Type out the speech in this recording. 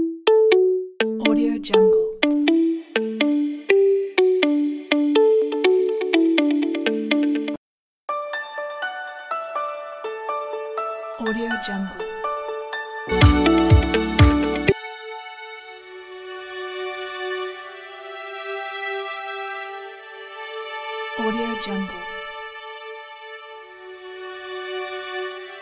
Audio Jungle. Audio Jungle. Audio Jungle.